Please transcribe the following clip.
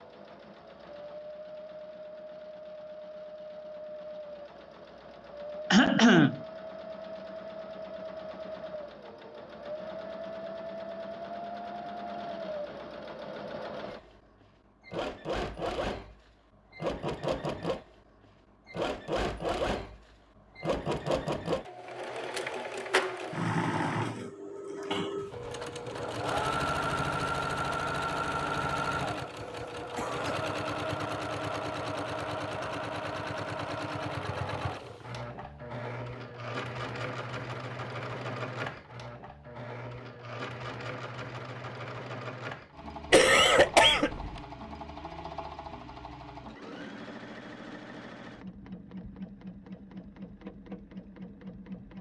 (no speech)